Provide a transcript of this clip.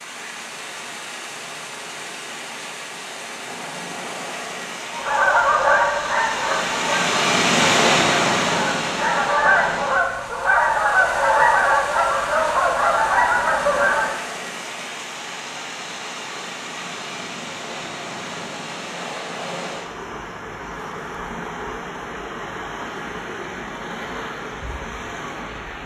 (no speech)